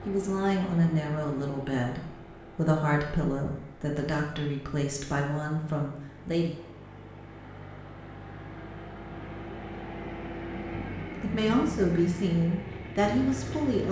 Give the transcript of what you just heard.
He was lying on a narrow little bed, with a hard pillow that the doctor replaced by one from Lady. It may also be seen that he was fully